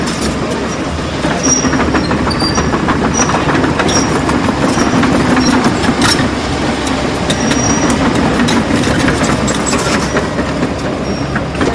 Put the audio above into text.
(no speech)